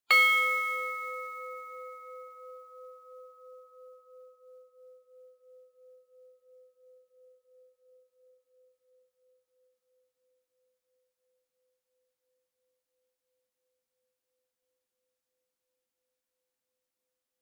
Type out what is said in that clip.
(no speech)